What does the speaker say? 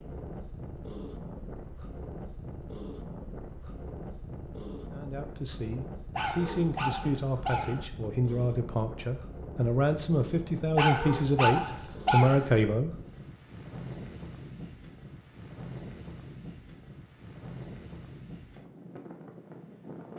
stand out to sea, ceasing to dispute our passage or hinder our departure, and a ransom of 50,000 pieces of eight for Maracaibo."